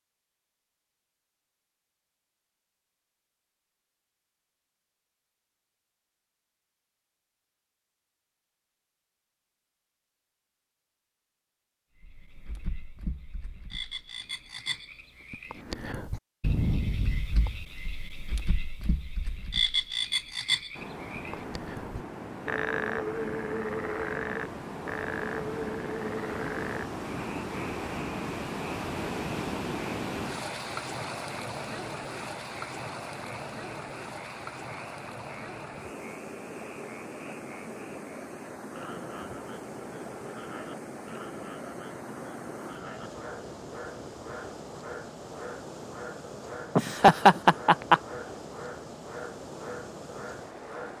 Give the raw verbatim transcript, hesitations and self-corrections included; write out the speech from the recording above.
(no speech)